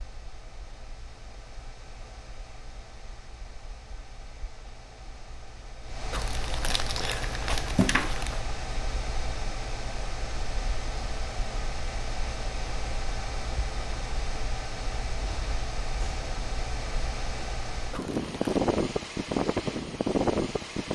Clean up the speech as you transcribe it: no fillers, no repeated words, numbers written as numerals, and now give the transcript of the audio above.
(no speech)